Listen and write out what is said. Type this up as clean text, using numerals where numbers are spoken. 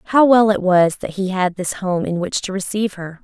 How well it was that he had this home in which to receive her.